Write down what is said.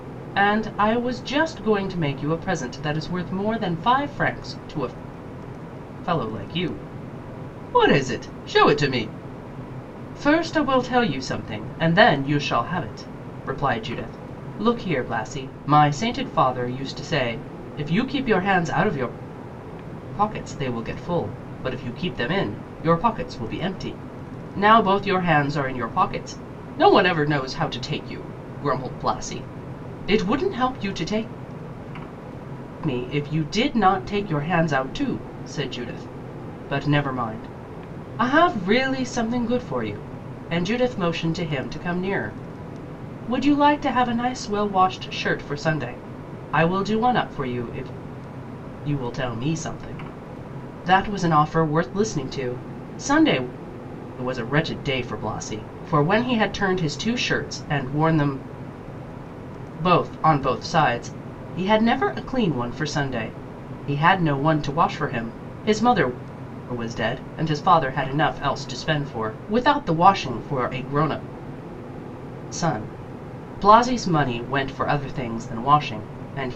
And I was just going to make you a present that is worth more than 5 francs to a fellow like you." "What is it? Show it to me." "First I will tell you something, and then you shall have it," replied Judith. "Look here, Lassie, my sainted father used to say, if you keep your hands out of your pockets they will get full, but if you keep them in, your pockets will be empty. Now both your hands are in your pockets. No one ever knows how to take you," grumbled Lassie. "It wouldn't help you to take me if you did not take your hands out too," said Judith. "But never mind. I have really something good for you," and Judith motioned to him to come nearer. "Would you like to have a nice well-washed shirt for Sunday? I will do one up for you if you will tell me something." That was an offer worth listening to. Sunday was a wretched day for Lassie, for when he had turned his 2 shirts and worn them on both sides, he had never a clean one for Sunday. He had no one to wash for him. His mother was dead, and his father had enough else to spend for, without the washing for a grown-up son. Blassie's money went for other things than washing,